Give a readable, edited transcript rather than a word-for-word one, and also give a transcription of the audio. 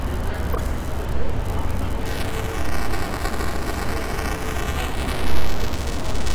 (no speech)